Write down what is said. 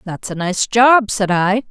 "That's a nice job," said I.